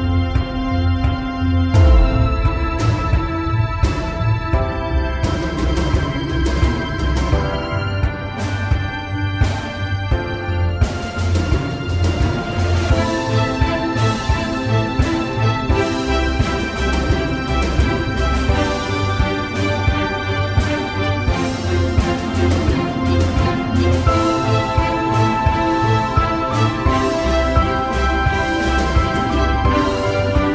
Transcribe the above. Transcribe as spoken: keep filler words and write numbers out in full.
(no speech)